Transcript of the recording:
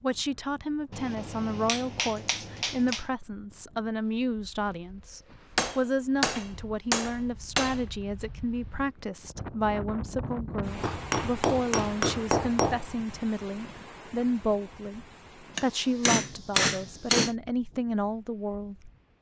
what she taught him of tennis on the royal court in the presence of an amused audience was as nothing to what he learned of strategy as it can be practiced by a whimsical girl. Before long she was confessing timidly, then boldly, that she loved Baldos better than anything in all the world.